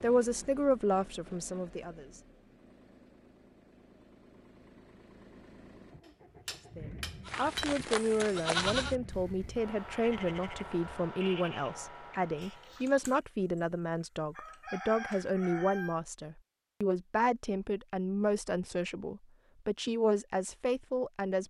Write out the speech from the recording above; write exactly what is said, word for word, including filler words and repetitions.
There was a snigger of laughter from some of the others. Afterwards, when we were alone, one of them told me Ted had trained her not to feed from anyone else, adding, "You must not feed another man's dog. A dog has only one master." He was bad-tempered and most unsociable, but she was as faithful and as